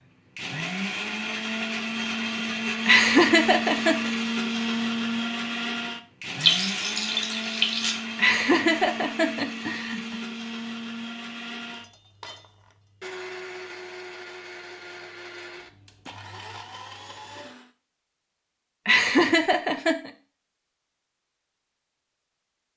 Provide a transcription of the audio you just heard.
(no speech)